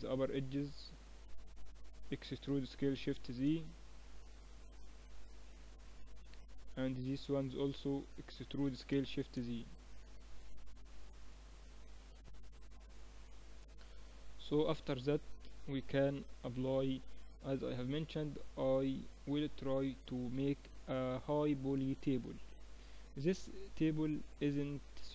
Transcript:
upper edges, extrude scale shift Z, and these ones also extrude scale shift Z. So after that we can apply, as I have mentioned, I will try to make a high poly table. This table isn't